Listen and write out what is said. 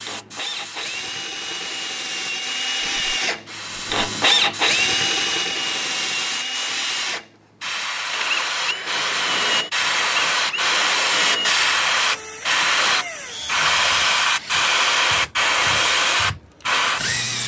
(no speech)